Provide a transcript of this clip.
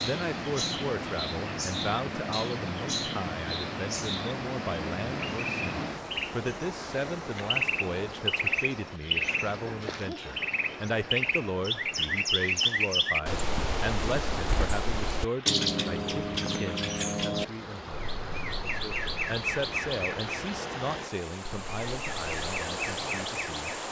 Then I forswore travel, and vowed to Allah the Most High I would venture no more by land or sea, for that this 7th and last voyage had surfeited me of travel and adventure. And I thank the Lord, be he praised and glorified, and blessed him for having restored to me my gift of kin, country, and home, and set sail, and ceased not sailing from island to island, and from sea to sea,